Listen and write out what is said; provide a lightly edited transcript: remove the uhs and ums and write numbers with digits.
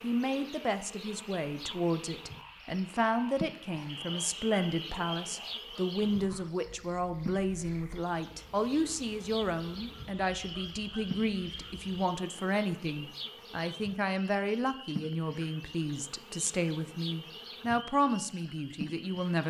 He made the best of his way towards it, and found that it came from a splendid palace, the windows of which were all blazing with light. "All you see is your own, and I should be deeply grieved if you wanted for anything. I think I am very lucky in your being pleased to stay with me. Now promise me, Beauty, that you will never